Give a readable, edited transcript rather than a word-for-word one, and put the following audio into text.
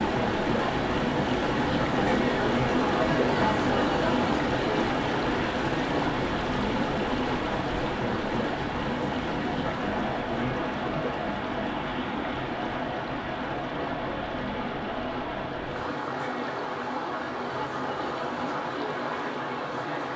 (no speech)